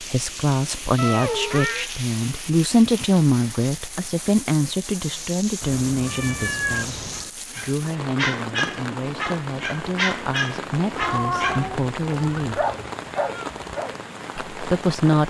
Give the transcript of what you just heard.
His clasp on the outstretched hand loosened until Margaret, as if in answer to the stern determination of his face, drew her hand away and raised her head until her eyes met his and pulled her away. That was not